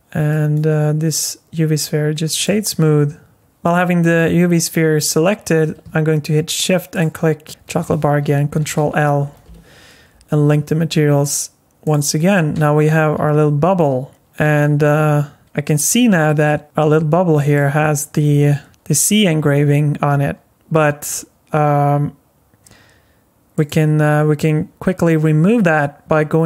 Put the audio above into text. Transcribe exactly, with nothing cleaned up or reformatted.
And uh, this U V sphere just shade smooth. While having the U V sphere selected, I'm going to hit Shift and click chocolate bar again, Control L, and link the materials once again. Now we have our little bubble, and uh, I can see now that our little bubble here has the, the C engraving on it, but um, we can, uh, we can quickly remove that by going